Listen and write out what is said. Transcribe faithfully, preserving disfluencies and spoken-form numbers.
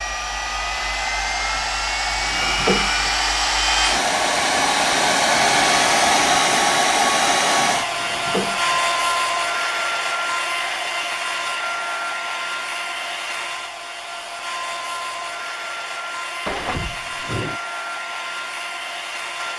(no speech)